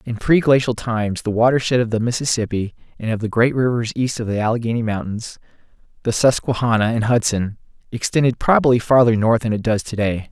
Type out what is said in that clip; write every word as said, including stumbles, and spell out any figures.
In pre-glacial times, the watershed of the Mississippi and of the great rivers east of the Allegheny Mountains, the Susquehanna and Hudson, extended probably farther north than it does today.